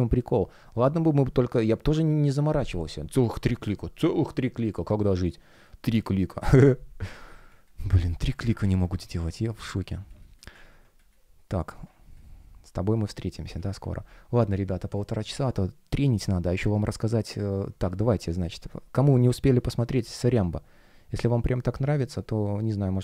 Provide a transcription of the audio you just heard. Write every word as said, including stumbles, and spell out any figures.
прикол. Ладно бы мы только, я бы тоже не заморачивался. Целых три клика, целых три клика, когда жить? Три клика. Блин, три клика не могу сделать, я в шоке. Так, с тобой мы встретимся, да, скоро. Ладно, ребята, полтора часа, а то тренить надо, а еще вам рассказать. Так, давайте, значит, кому не успели посмотреть Сарямба. Если вам прям так нравится, то, не знаю, может,